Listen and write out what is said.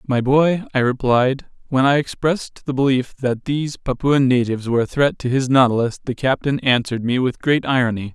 "My boy," I replied. When I expressed the belief that these Papuan natives were a threat to his Nautilus, the captain answered me with great irony.